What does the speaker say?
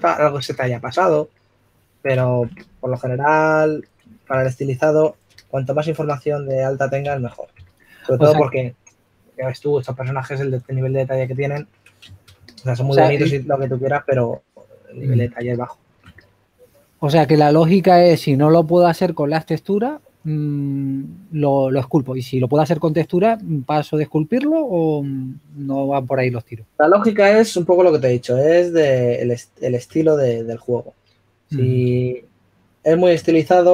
algo que se te haya pasado, pero por lo general, para el estilizado, cuanto más información de alta tengas, mejor. Sobre todo porque, ya ves tú, estos personajes, el nivel de detalle que tienen, o sea, son muy bonitos y lo que tú quieras, pero el nivel de detalle es bajo. O sea, que la lógica es, si no lo puedo hacer con las texturas, lo esculpo. Y si lo puedo hacer con textura, ¿paso de esculpirlo o no van por ahí los tiros? La lógica es un poco lo que te he dicho, es el estilo del juego. Si es muy estilizado,